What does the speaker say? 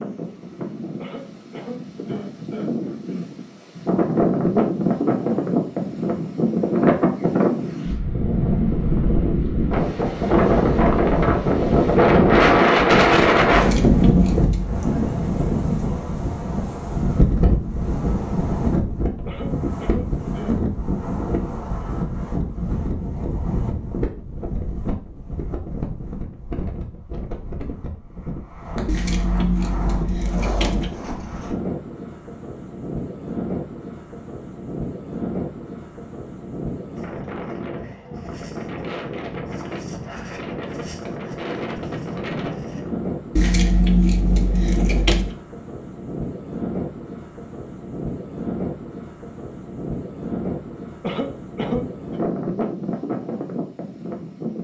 (no speech)